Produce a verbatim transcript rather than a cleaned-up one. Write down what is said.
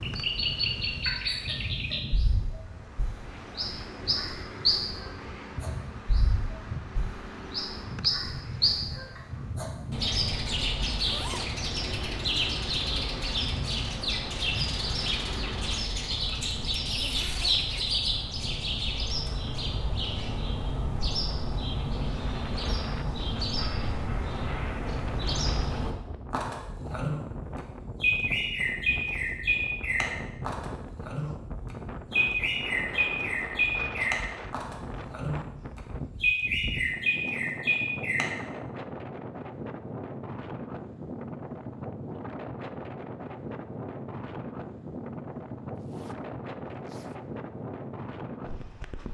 (no speech)